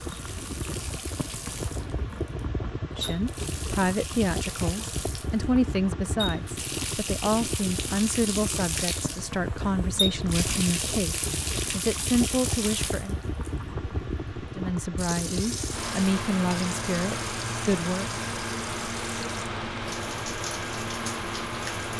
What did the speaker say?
Private theatrical, and 20 things besides, but they all seemed unsuitable subjects to start conversation with in this case. Is it sinful to wish for it? And sobriety, a meek and loving spirit, good work.